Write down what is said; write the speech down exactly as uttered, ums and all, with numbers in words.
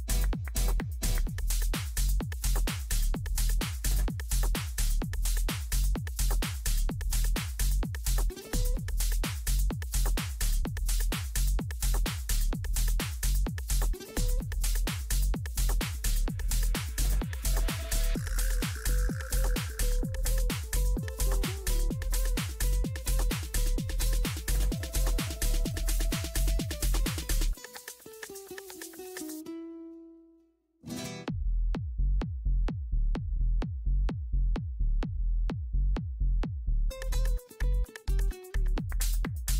(no speech)